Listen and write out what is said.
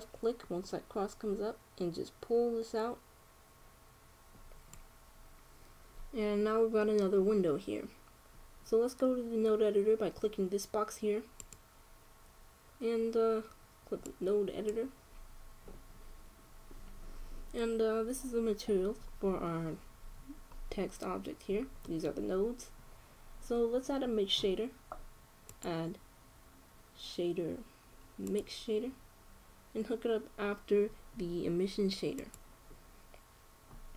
click once that cross comes up and just pull this out. And now we've got another window here. So let's go to the node editor by clicking this box here. And click node editor. And this is the material for our text object here. These are the nodes. So let's add a mix shader. Add shader, mix shader, and hook it up after the emission shader.